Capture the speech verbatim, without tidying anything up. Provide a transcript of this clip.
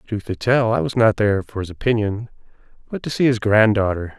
Truth to tell, I was not there for his opinion, but to see his granddaughter.